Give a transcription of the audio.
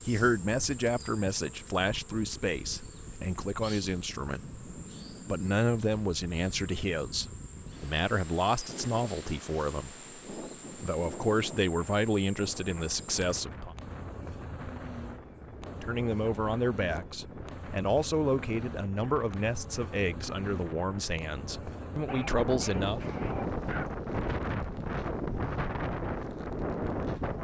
He heard message after message flash through space and click on his instrument, but none of them was in answer to his. The matter had lost its novelty for them, though of course they were vitally interested in the success of turning them over on their backs, and also located a number of nests of eggs under the warm sands. Haven't we troubles enough?